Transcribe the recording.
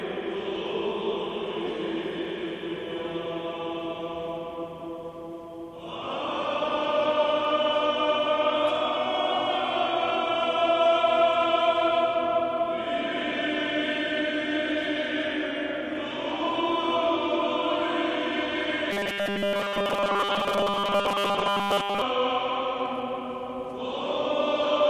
(no speech)